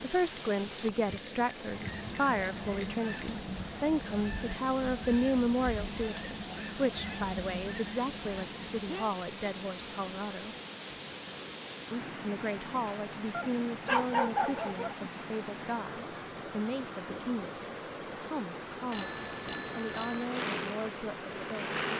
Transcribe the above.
The first glimpse we get of Stratford is the spire of Holy Trinity. Then comes the tower of the new Memorial Theater, which, by the way, is exactly like the City Hall at Dead Horse, Colorado. In the great hall are to be seen the sword and accoutrements of the favorite god, the mace of the kingdom, the helmet of Cromwell, and the armor of Lord Gluttony the Great.